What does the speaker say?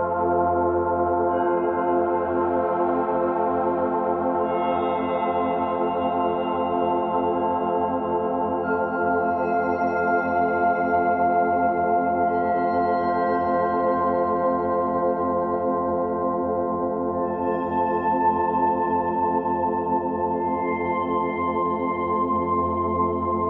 (no speech)